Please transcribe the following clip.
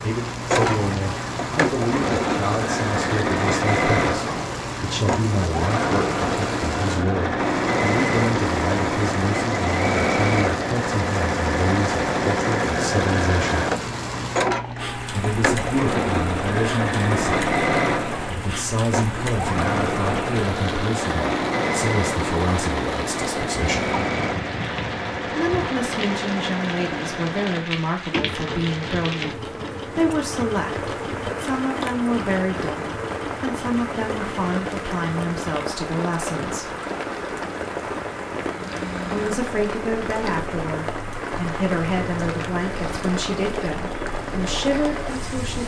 David said to him, I believe that God sends here for this same purpose. It shall be my life work to keep His word, and we go into the light of His mercy and we are turning our thoughts and hands in ways of culture and civilization. And it is a beautiful one, the original Genesis, with its size and colors and all thought clear and complacent, so is the ferocity of its disposition. None of Miss Minchin's young ladies were very remarkable for being brilliant. They were select. Some of them were very dull, and some of them were fond of applying themselves to their lessons. I was afraid to go to bed afterward, and hid her head under the blankets when she did go, and shivered until she